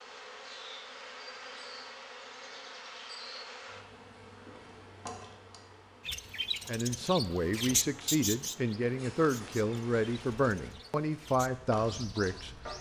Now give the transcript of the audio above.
And in some way we succeeded in getting a third kiln ready for burning. 25,000 bricks